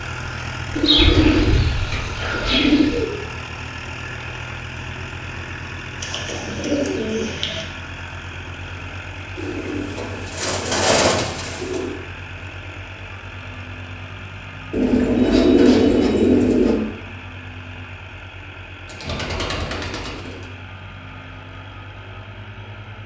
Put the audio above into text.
(no speech)